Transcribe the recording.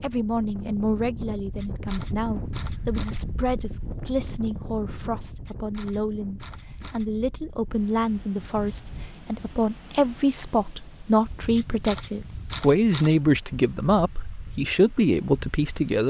every morning and more regularly than it comes now. There was a spread of glistening hoar frost upon the lowlands and the little open lands in the forest, and upon every spot not tree protected. Were his neighbors to give them up, he should be able to piece together